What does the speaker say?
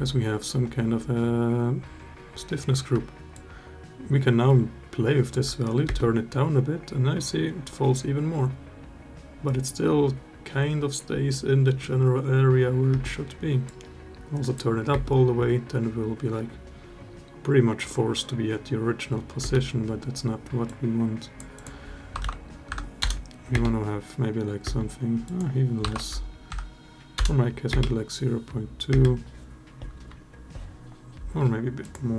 as we have some kind of a stiffness group. We can now play with this value, turn it down a bit, and I see it falls even more. But it still kind of stays in the general area where it should be. Also turn it up all the way, then we'll be like pretty much forced to be at the original position, but that's not what we want. We want to have maybe like something even less. For my case, maybe like 0.2 or maybe a bit more.